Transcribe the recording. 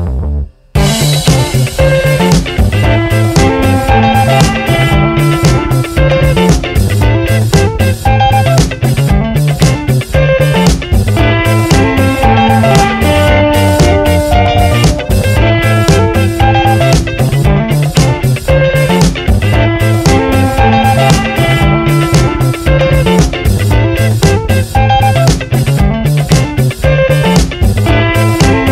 (no speech)